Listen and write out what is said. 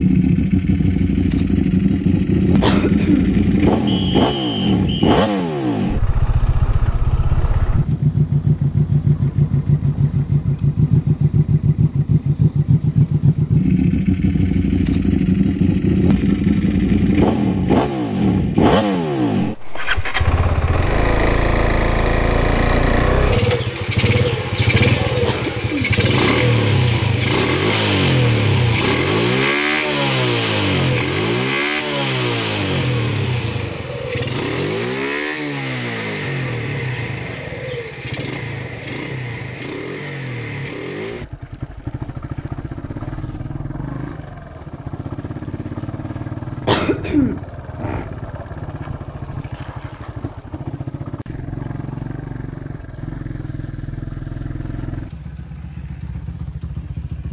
(no speech)